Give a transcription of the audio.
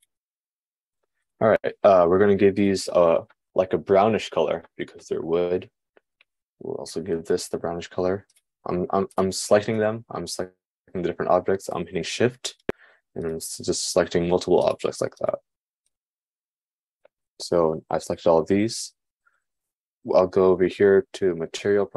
All right, we're going to give these like a brownish color because they're wood. We'll also give this the brownish color. I'm selecting them. I'm selecting the different objects. I'm hitting Shift and I'm just selecting multiple objects like that. So I selected all of these. I'll go over here to material